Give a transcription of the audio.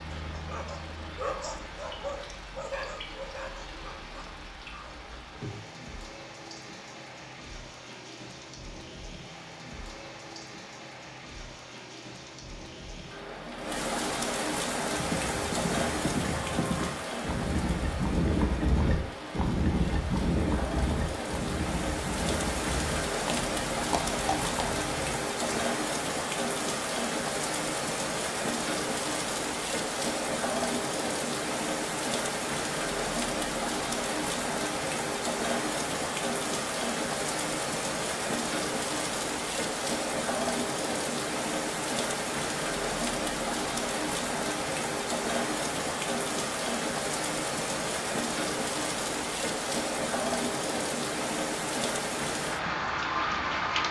(no speech)